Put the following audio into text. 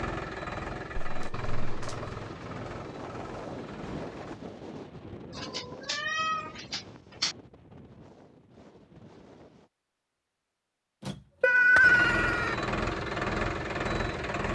(no speech)